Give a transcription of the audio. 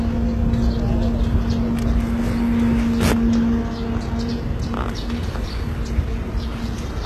(no speech)